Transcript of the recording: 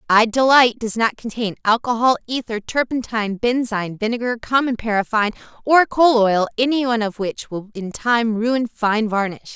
Delight does not contain alcohol, ether, turpentine, benzine, vinegar, common paraffine, or coal oil, any one of which will in time ruin fine varnish.